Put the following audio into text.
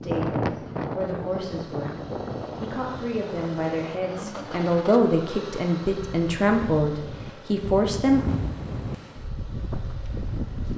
stable, where the horses were. He caught 3 of them by their heads, and although they kicked and bit and trampled, he forced them